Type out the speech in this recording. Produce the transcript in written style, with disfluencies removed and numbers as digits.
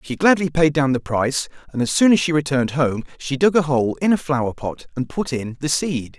He gladly paid down the price, and as soon as she returned home, she dug a hole in a flower pot and put in the seed.